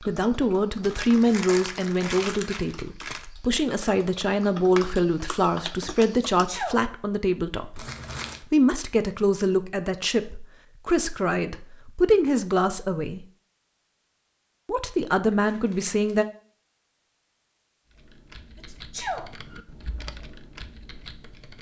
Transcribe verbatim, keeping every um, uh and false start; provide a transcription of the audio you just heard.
Without a word, the three men rose and went over to the table, pushing aside the china bowl filled with flowers to spread the charts flat on the tabletop. "We must get a closer look at that ship," Chris cried, putting his glass away. What the other man could be saying that